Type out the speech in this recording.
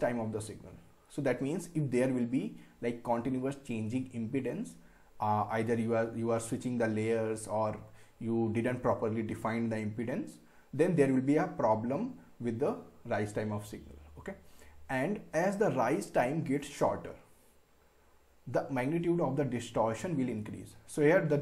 time of the signal. So that means if there will be like continuous changing impedance, either you are switching the layers or you didn't properly define the impedance, then there will be a problem with the rise time of signal. Okay, and as the rise time gets shorter, the magnitude of the distortion will increase. So here the